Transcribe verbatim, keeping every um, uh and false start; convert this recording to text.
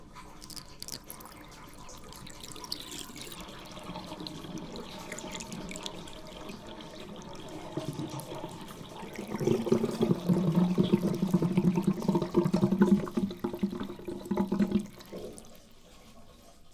(no speech)